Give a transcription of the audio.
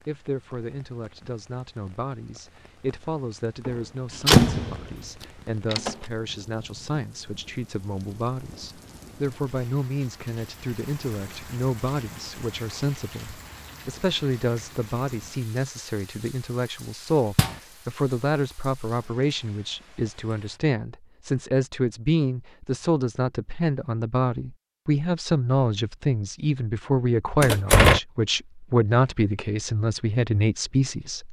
If therefore the intellect does not know bodies, it follows that there is no science of bodies, and thus perishes natural science, which treats of mobile bodies. Therefore by no means can it through the intellect know bodies which are sensible. Especially does the body seem necessary to the intellectual soul, for the latter's proper operation, which is to understand, since as to its being, the soul does not depend on the body. We have some knowledge of things even before we acquire knowledge, which would not be the case unless we had innate species.